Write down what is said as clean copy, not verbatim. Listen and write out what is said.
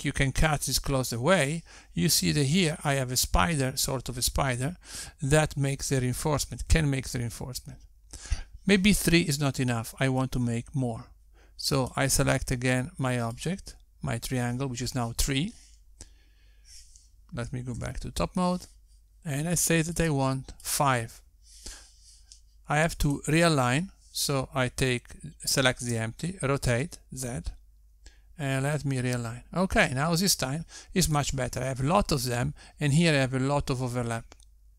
you can cut this cloth away, you see that here I have a spider, sort of a spider, that makes the reinforcement, can make the reinforcement. Maybe 3 is not enough, I want to make more. So I select again my object, my triangle, which is now 3. Let me go back to top mode, and I say that I want 5. I have to realign, so I select the empty, rotate Z, and let me realign. Okay, now this time is much better. I have a lot of them, and here I have a lot of overlap.